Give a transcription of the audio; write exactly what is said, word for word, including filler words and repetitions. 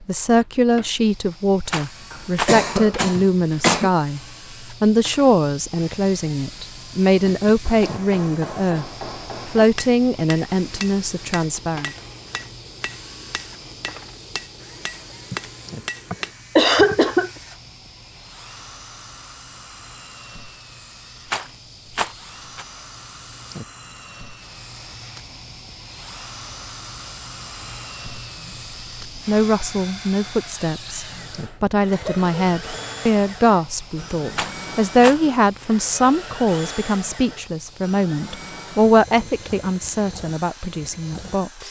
the circular sheet of water reflected a luminous sky, and the shores enclosing it made an opaque ring of earth, floating in an emptiness of transparent. No rustle, no footsteps, but I lifted my head. Fear gasped, we thought, as though he had from some cause become speechless for a moment, or were ethically uncertain about producing that box.